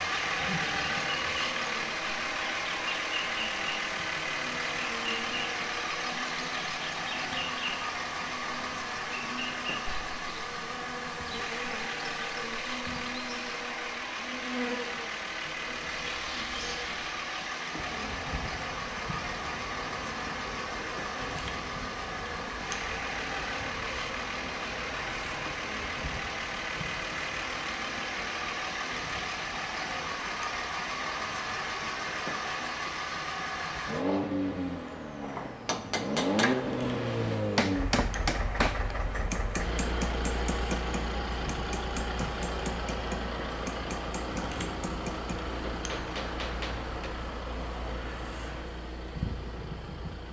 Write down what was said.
(no speech)